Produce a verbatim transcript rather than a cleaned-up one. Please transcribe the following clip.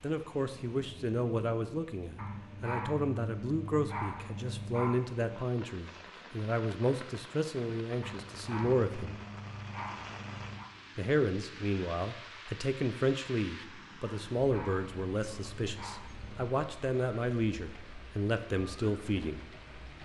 Then of course he wished to know what I was looking at, and I told him that a blue grosbeak had just flown into that pine tree, and that I was most distressingly anxious to see more of him. The herons, meanwhile, had taken French leave, but the smaller birds were less suspicious. I watched them at my leisure, and left them still feeding.